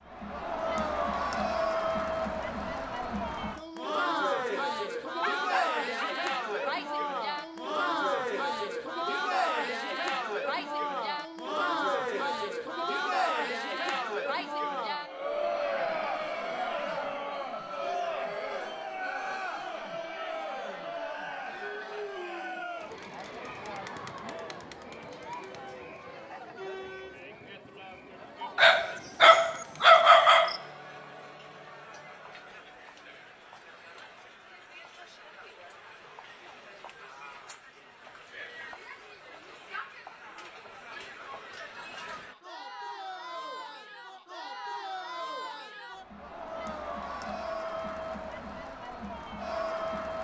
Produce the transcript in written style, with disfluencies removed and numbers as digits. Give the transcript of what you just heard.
(no speech)